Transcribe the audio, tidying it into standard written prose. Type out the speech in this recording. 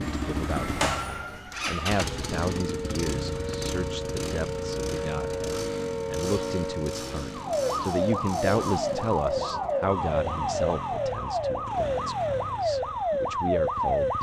live without God, and have for thousands of years searched the depths of the Godhead, and looked into its heart, so that you can doubtless tell us how God himself attends to God's cause, which we are called